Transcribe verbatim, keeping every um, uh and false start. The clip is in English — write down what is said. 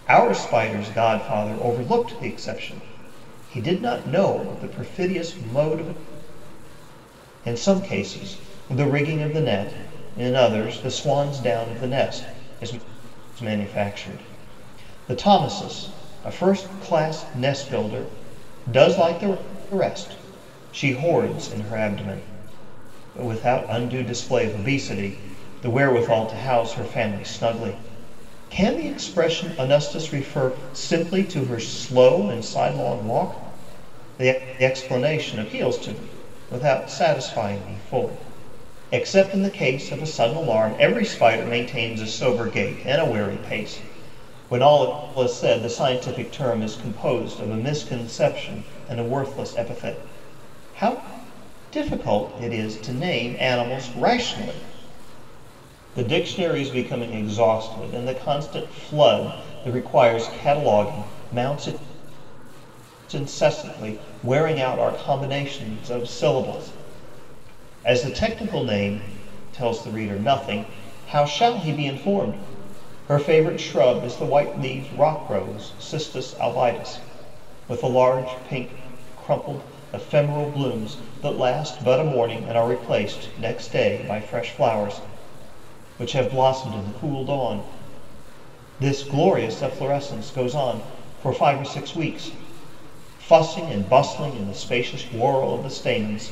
Our spider's godfather overlooked the exception. He did not know the perfidious mode of it. In some cases, the rigging of the net; in others, the swan's down of the nest is manufactured. The Thomisus, a first-class nest builder, does like the rest. She hoards in her abdomen, but without undue display of obesity, the wherewithal to house her family snugly. Can the expression onustus refer simply to her slow and sidelong walk? The, the explanation appeals to me, without satisfying me fully. Except in the case of a sudden alarm, every spider maintains a sober gait and a wary pace. When all is said, the scientific term is composed of a misconception and a worthless epithet. How difficult it is to name animals rationally. The dictionary is becoming exhausted, and the constant flood that requires cataloging mounts it incessantly, wearing out our combinations of syllables. As the technical name tells the reader nothing, how shall he be informed? Her favorite shrub is the white-leaved rock rose, Cistus albidus, with the large, pink, crumpled, ephemeral blooms that last but a morning and are replaced next day by fresh flowers, which have blossomed in the cool dawn. This glorious efflorescence goes on for five or six weeks, fussing and bustling in the spacious whorl of the stamens,